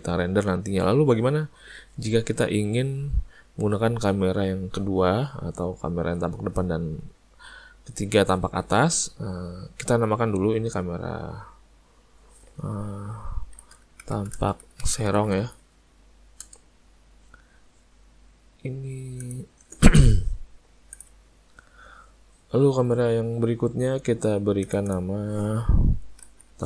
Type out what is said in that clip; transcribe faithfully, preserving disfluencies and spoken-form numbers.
kita render nantinya. Lalu bagaimana jika kita ingin menggunakan kamera yang kedua atau kamera yang tampak depan dan ketiga tampak atas? Uh, kita namakan dulu ini kamera uh, tampak serong ya. Ini lalu kamera yang berikutnya kita berikan nama